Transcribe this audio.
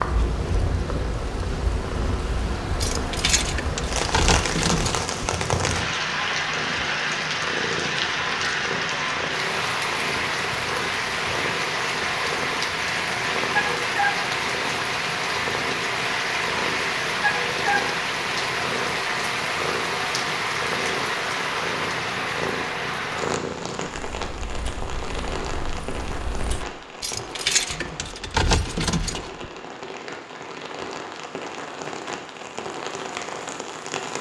(no speech)